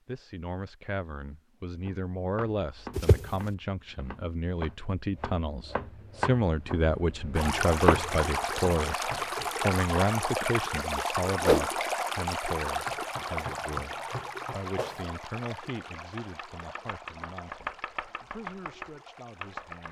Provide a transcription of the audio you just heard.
This enormous cavern was neither more or less than the common junction of nearly 20 tunnels, similar to that which had been traversed by the explorers, forming ramifications in the solid rock and the pores, as it were, by which the internal heat exuded from the heart of the mountain. The prisoner stretched out his hand